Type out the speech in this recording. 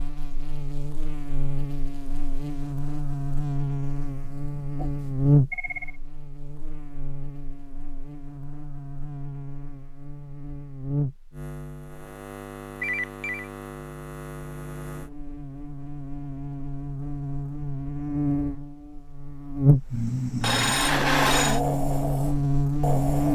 (no speech)